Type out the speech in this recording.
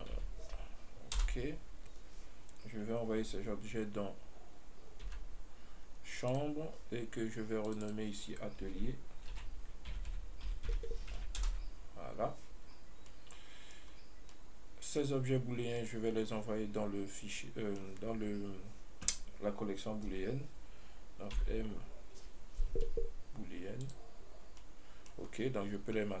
Ok. Je vais envoyer cet objet dans chambre et que je vais renommer ici atelier. Voilà. Ces objets booléens, je vais les envoyer dans le fichier, dans la collection booléenne. Donc M booléenne. Ok, donc je peux les